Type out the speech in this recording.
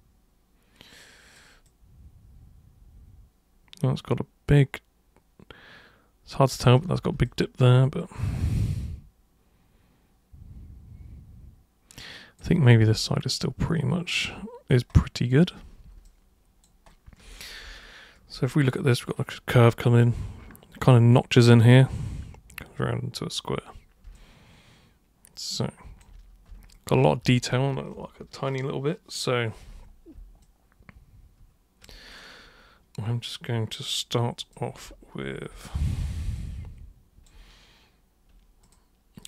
That's got a big... It's hard to tell, but that's got a big dip there, but... I think maybe this side is still pretty good. So if we look at this, we've got a curve coming, kind of notches in here, comes around into a square. So, got a lot of detail on it, like a tiny little bit, so I'm just going to start off with